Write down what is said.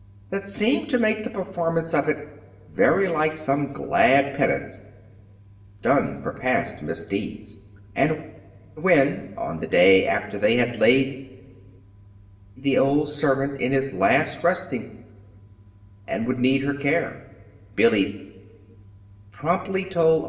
that seemed to make the performance of it very like some glad penance done for past misdeeds. And when, on the day after they had laid the old servant in his last resting and would need her care, Billy promptly told